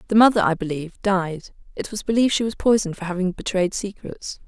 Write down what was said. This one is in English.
The mother, I believe, died. It was believed she was poisoned for having betrayed secrets.